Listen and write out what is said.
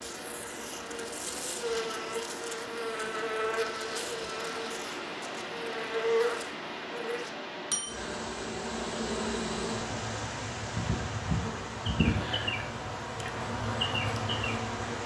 (no speech)